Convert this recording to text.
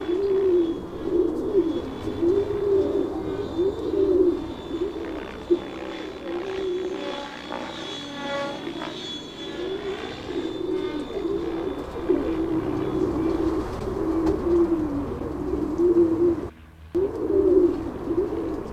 (no speech)